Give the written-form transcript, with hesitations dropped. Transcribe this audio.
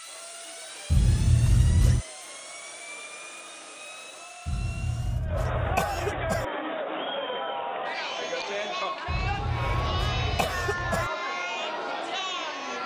(no speech)